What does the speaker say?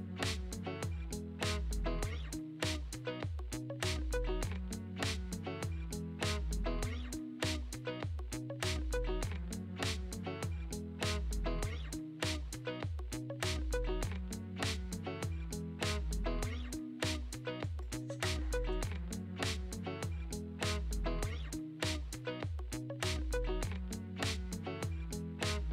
(no speech)